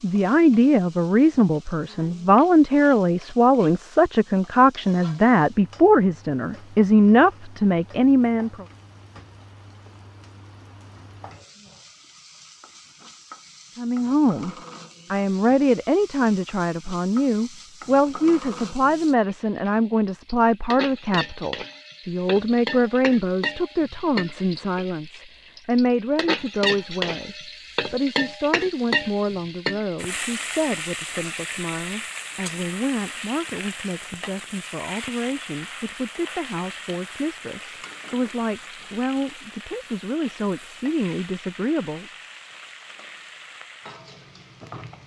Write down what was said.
The idea of a reasonable person voluntarily swallowing such a concoction as that before his dinner is enough to make any man coming home. I am ready at any time to try it upon you. Well, Hughes has supplied the medicine, and I'm going to supply part of the capital. The old maker of rainbows took their taunts in silence, and made ready to go his way. But as he started once more along the road, he said with a cynical smile, as we went, Margaret was to make suggestions for alterations which would fit the house for its mistress. It was like, well, the case was really so exceedingly disagreeable